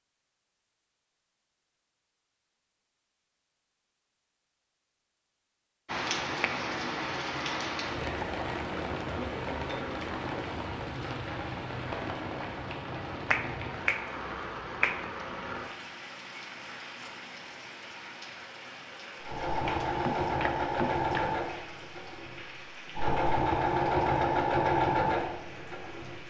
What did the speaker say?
(no speech)